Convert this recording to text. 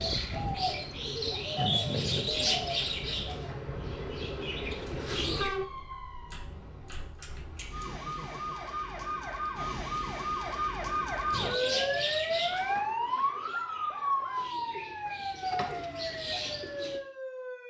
Amazing.